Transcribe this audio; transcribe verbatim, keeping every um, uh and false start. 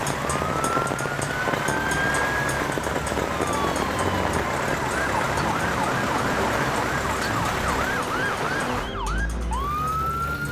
(no speech)